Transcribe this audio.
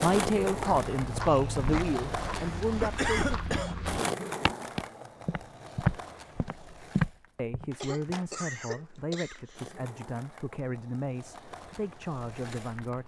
My tail caught in the spokes of the wheel, and one got His Worthing's head hall directed his adjutant, who carried the mace, to take charge of the vanguard